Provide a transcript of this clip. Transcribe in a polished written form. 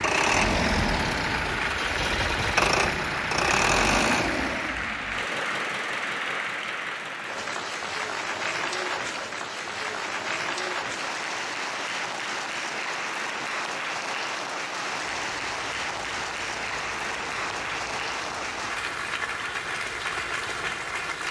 (no speech)